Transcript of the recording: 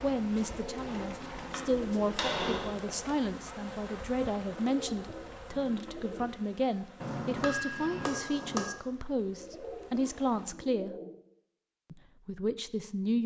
when Mr. Challoner, still more affected by the silence than by the dread I have mentioned, turned to confront him again, it was to find his features composed and his glance clear, with which this New